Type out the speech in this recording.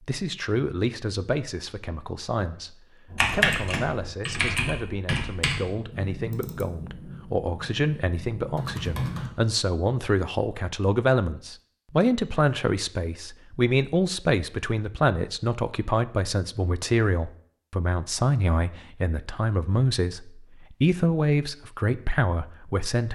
This is true at least as a basis for chemical science. Chemical analysis has never been able to make gold anything but gold, or oxygen anything but oxygen, and so on through the whole catalogue of elements. By interplanetary space, we mean all space between the planets not occupied by sensible material. For Mount Sinai, in the time of Moses, ether waves of great power were sent